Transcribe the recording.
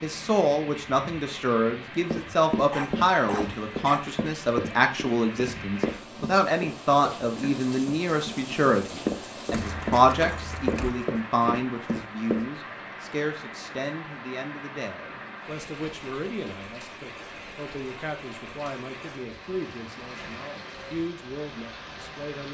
His soul, which nothing disturbs, gives itself up entirely to the consciousness of its actual existence without any thought of even the nearest futurity, and his projects, equally confined with his views, scarce extend to the end of the day. West of which meridian, I asked, hoping your captain's reply might give me a clue to its nationality. Huge world map displayed on